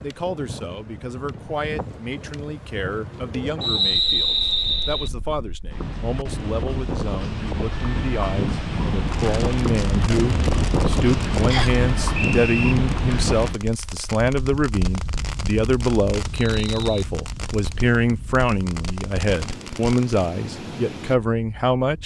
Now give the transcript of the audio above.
They called her so because of her quiet, matronly care of the younger Mayfields. That was the father's name. Almost level with his own, he looked into the eyes of a crawling man who stooped, one hand steadying himself against the slant of the ravine, the other below, carrying a rifle, was peering frowningly ahead. Woman's eyes, yet covering how much?